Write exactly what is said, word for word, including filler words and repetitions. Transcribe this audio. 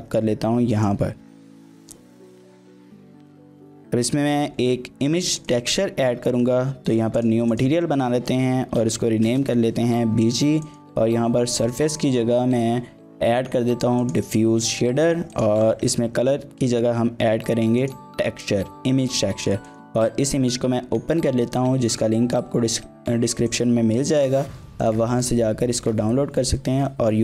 कर लेता हूँ यहाँ पर। अब इसमें मैं एक इमेज टेक्सचर ऐड करूँगा, तो यहाँ पर न्यू मटेरियल बना लेते हैं और इसको रीनेम कर लेते हैं बीजी, और यहाँ पर सरफेस की जगह मैं ऐड कर देता हूँ डिफ्यूज़ शेडर, और इसमें कलर की जगह हम ऐड करेंगे टेक्सचर, इमेज टेक्सचर। और इस इमेज को मैं ओपन कर लेता हूँ, जिसका लिंक आपको डिस्क्रिप्शन में मिल जाएगा। आप वहाँ से जाकर इसको डाउनलोड कर सकते हैं और